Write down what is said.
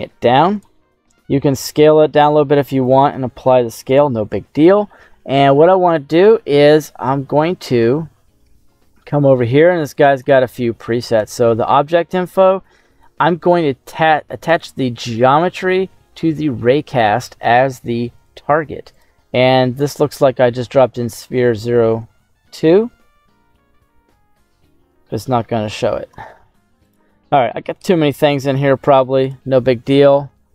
it down. You can scale it down a little bit if you want and apply the scale, no big deal. And what I want to do is I'm going to come over here, and this guy's got a few presets. So the object info, I'm going to attach the geometry to the raycast as the target. And this looks like I just dropped in sphere 02. It's not going to show it. Alright, I got too many things in here probably. No big deal.